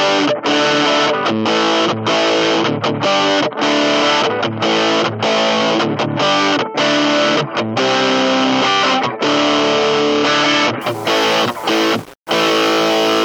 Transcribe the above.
(no speech)